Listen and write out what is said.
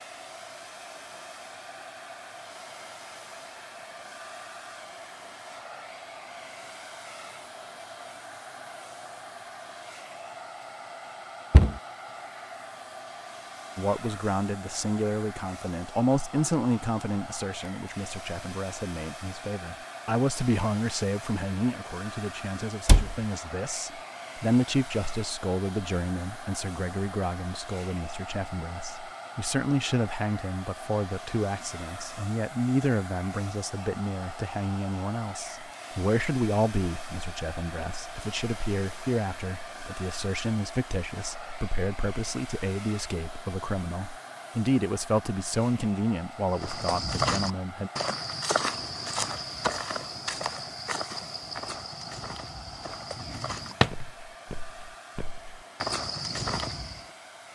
What was grounded the singularly confident, almost insolently confident assertion which Mr. Chaffanbrass had made in his favor. I was to be hung or saved from hanging according to the chances of such a thing as this? Then the Chief Justice scolded the juryman, and Sir Gregory Grogan scolded Mr. Chaffanbrass. We certainly should have hanged him but for the 2 accidents, and yet neither of them brings us a bit nearer to hanging anyone else. Where should we all be, Mr. Chaffanbrass, if it should appear hereafter that the assertion is fictitious, prepared purposely to aid the escape of a criminal? Indeed, it was felt to be so inconvenient, while it was thought the gentleman had...